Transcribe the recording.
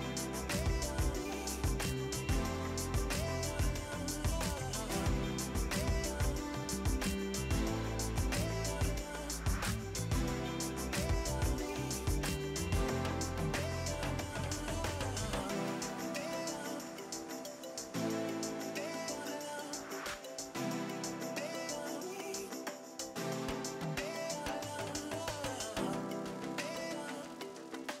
(no speech)